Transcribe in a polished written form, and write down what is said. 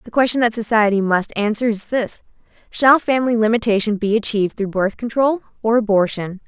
The question that society must answer is this: shall family limitation be achieved through birth control or abortion?